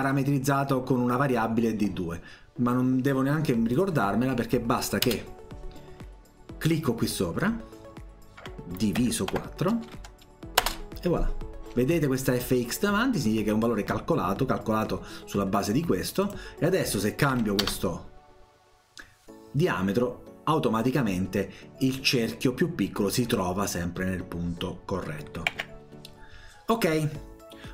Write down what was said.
parametrizzato con una variabile D2, ma non devo neanche ricordarmela perché basta che clicco qui sopra, diviso 4 e voilà. Vedete questa fx davanti, significa che è un valore calcolato sulla base di questo, e adesso se cambio questo diametro automaticamente il cerchio più piccolo si trova sempre nel punto corretto. Ok.